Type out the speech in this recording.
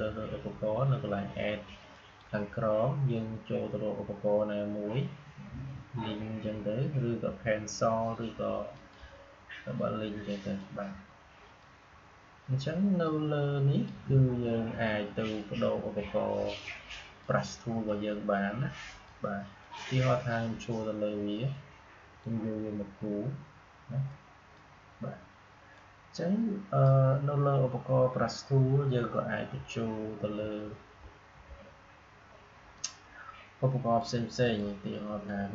อุปกรณ์แล้วก็แอดทางกรองยังโจตัวอุปกรณ์ในมุ้ยลิงจังเด้หรือกับแผ่นซอหรือกับบอลลิงจังเด้บ้างฉันเราเลยนี้คือยังไอตัวโดอุปกรณ์ปรัชทูกับยังบ้านนะบ้านที่họทางโชว์ตัวเลยวิยังอยู่một cúนะบ้านฉันเราเลยอุปกรณ์ปรัชทูยังก็ไอตัวโชว์ตัวเลยอุปกรณ์เส้นๆที่họทาง